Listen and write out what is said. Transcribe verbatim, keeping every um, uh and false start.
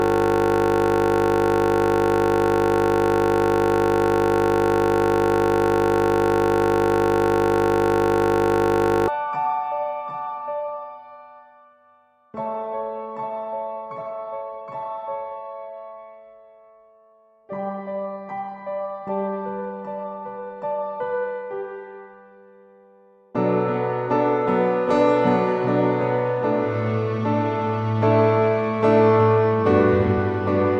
(no speech)